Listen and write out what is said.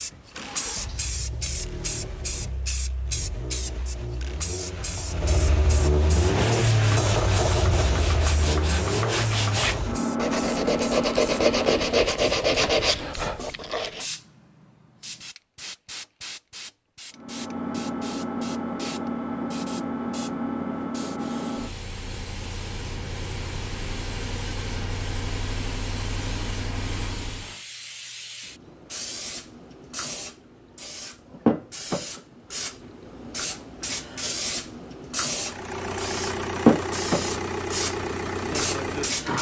(no speech)